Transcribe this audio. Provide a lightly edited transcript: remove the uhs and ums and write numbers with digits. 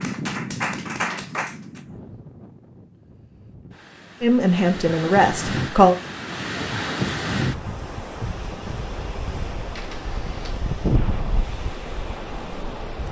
him and Hampton an arrest, called